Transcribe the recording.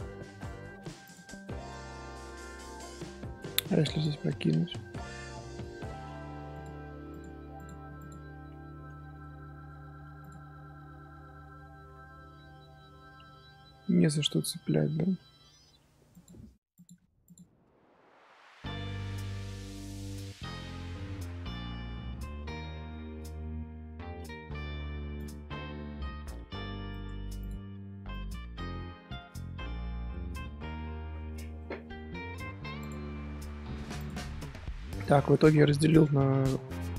A ver los esparquinos. Не за что цеплять, да? Так, в итоге я разделил на